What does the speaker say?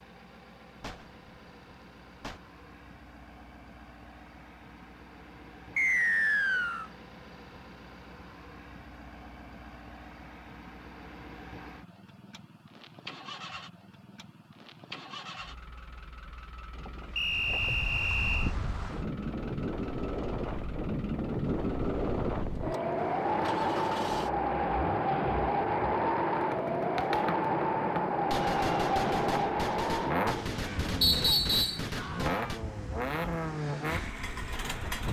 (no speech)